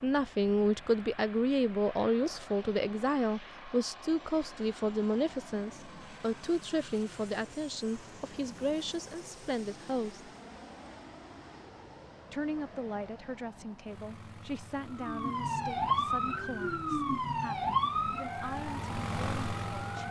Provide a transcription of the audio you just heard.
Nothing which could be agreeable or useful to the exile was too costly for the munificence, or too trifling for the attention of his gracious and splendid host. Turning up the light at her dressing table, she sat down in a state of sudden collapse, having, with an eye into the boiling porridge,